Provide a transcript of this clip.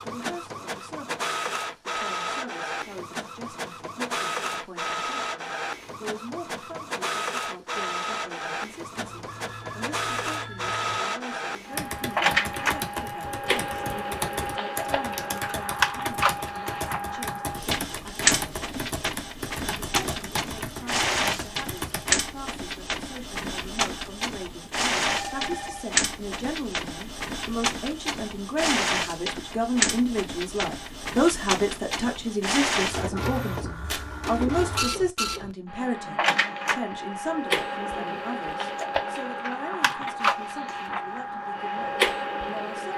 The most ancient and ingrained of the habits which govern the individual's life, those habits that touch his existence as an organism, are the most persistent and imperative, trench in some directions than in others, so that where any custom consumption is reluctantly given up, there are